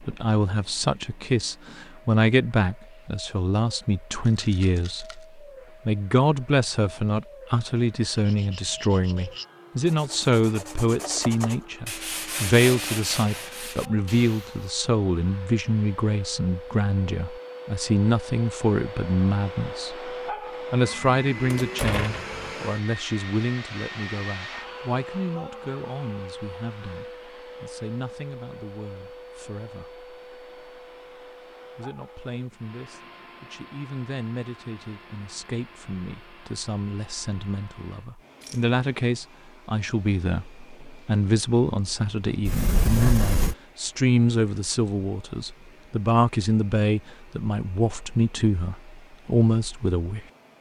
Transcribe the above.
but I will have such a kiss when I get back as shall last me 20 years. May God bless her for not utterly disowning and destroying me. Is it not so that poets see nature, veiled to the sight, but revealed to the soul in visionary grace and grandeur? I see nothing for it but madness. Unless Friday brings a change, or unless she's willing to let me go back, why can we not go on as we have done, and say nothing about the word forever? Was it not plain from this that she even then meditated an escape from me to some less sentimental lover? In the latter case, I shall be there, and visible on Saturday evening. The moonlight streams over the silver waters. The bark is in the bay that might waft me to her, almost with a wish.